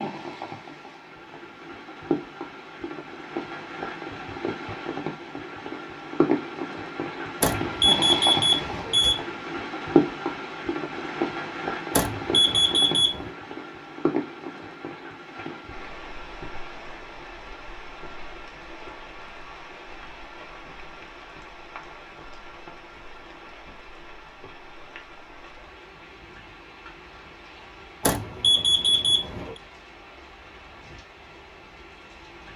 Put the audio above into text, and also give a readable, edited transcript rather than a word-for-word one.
(no speech)